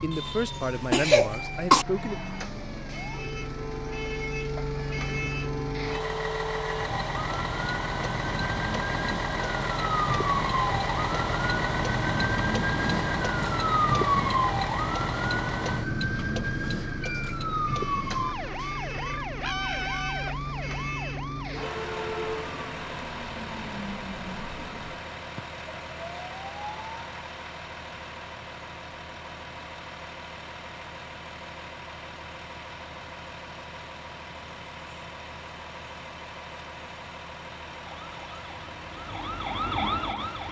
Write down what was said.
In the first part of my memoirs, I have spoken